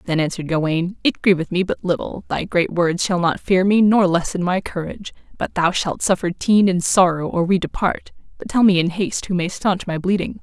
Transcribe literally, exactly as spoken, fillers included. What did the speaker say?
Then answered Gawain, It grieveth me but little. Thy great words shall not fear me, nor lessen my courage. But thou shalt suffer teen and sorrow, or we depart. But tell me in haste who may staunch my bleeding.